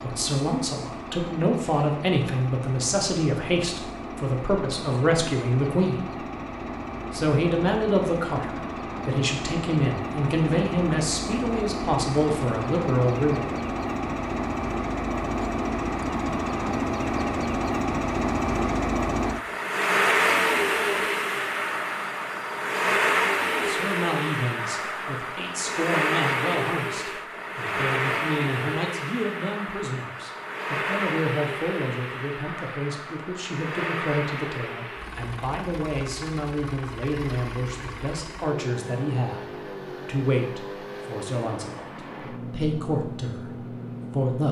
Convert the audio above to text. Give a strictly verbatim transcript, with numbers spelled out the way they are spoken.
But Sir Launcelot took no thought of anything but the necessity of haste for the purpose of rescuing the Queen. So he demanded of the carter that he should take him in and convey him as speedily as possible for a liberal reward. With eight score men well harnessed, and bearing the Queen and her knights yield them prisoners. But Guinevere had full leisure to repent the haste with which she had given credit to the tale, and by the way Sir Maleagans laid in ambush the best archers that he had, to wait for Sir Launcelot. Pay court to her, for lo,